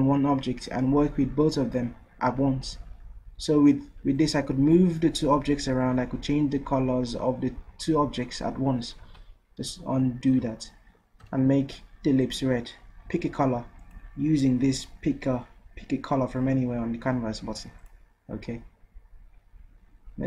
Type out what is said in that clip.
one object and work with both of them at once. So with this, I could move the two objects around. I could change the colors of the two objects at once. Just undo that and make the lips red. Pick a color using this pick a color from anywhere on the canvas button. Okay.